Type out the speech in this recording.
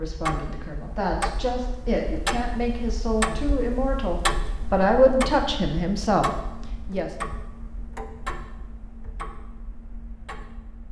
responded the colonel. That's just it. You can't make his soul too immortal. But I wouldn't touch him himself. Yes.